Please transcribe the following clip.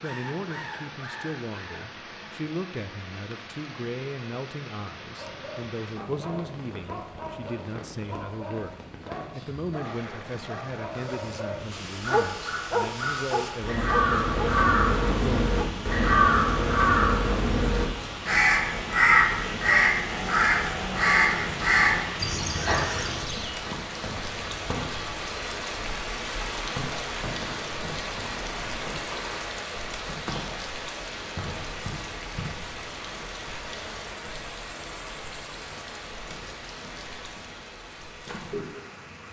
Then, in order to keep him still longer, she looked at him out of 2 grey and melting eyes, and though her bosom was heaving, she did not say another word. At the moment when Professor Haddock ended his unpleasant remarks, Mademoiselle Eveline Pincay entered the drawing room.